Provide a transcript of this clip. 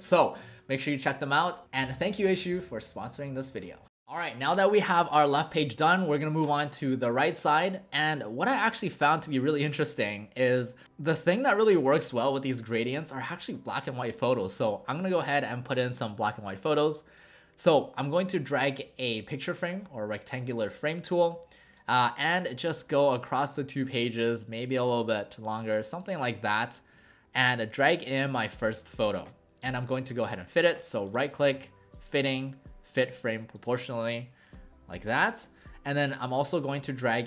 So make sure you check them out. And thank you, Issuu, for sponsoring this video. All right, now that we have our left page done, we're gonna move on to the right side. And what I actually found to be really interesting is the thing that really works well with these gradients are actually black and white photos. So I'm gonna go ahead and put in some black and white photos. So I'm going to drag a picture frame or rectangular frame tool and just go across the 2 pages, maybe a little bit longer, something like that, and drag in my first photo. And I'm going to go ahead and fit it. So right click, fitting, fit frame proportionally, like that. And then I'm also going to drag